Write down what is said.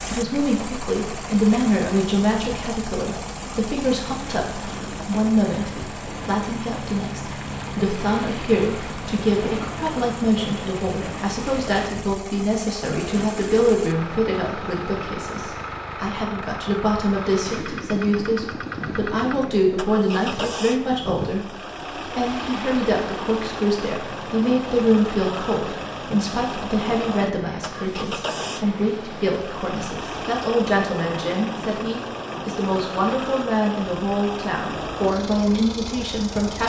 It was moving quickly, in the manner of a geometric caterpillar, the fingers humped up one moment, flattened out the next. The thumb appeared to give a crab-like motion to the whole. "I suppose that it will be necessary to have the billiard room fitted up with bookcases." "I haven't got to the bottom of this yet," said Eustace, "but I will do before the night gets very much older." And he hurried up the corkscrew stair. He made the room feel cold, in spite of the heavy red damask curtains and great gilt cornices. "That old gentleman, Jim," said he, "is the most wonderful man in the whole town." Or by an invitation from Capt.